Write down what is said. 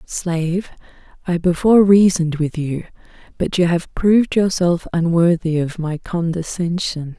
Slave, I before reasoned with you, but you have proved yourself unworthy of my condescension.